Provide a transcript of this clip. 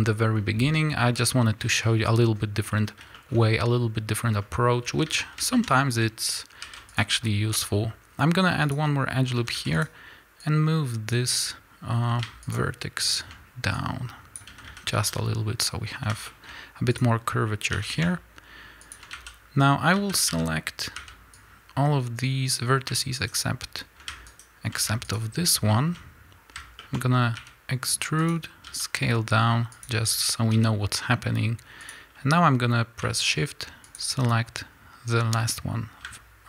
the very beginning, I just wanted to show you a little bit different way, a little bit different approach, which sometimes it's actually useful. I'm gonna add one more edge loop here and move this vertex down just a little bit so we have a bit more curvature here. Now I will select all of these vertices except of this one. I'm gonna extrude, scale down just so we know what's happening. And now I'm gonna press Shift, select the last one,